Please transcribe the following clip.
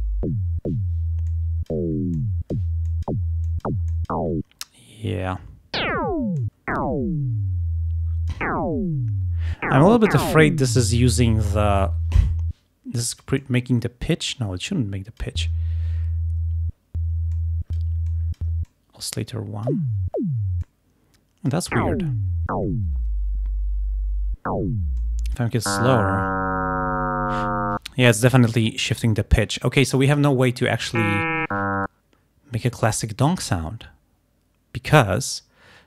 Yeah. I'm a little bit afraid this is using the... This is making the pitch. No, it shouldn't make the pitch. Oscillator 1. That's weird. If I make it slower... Yeah, it's definitely shifting the pitch. Okay, so we have no way to actually make a classic donk sound. Because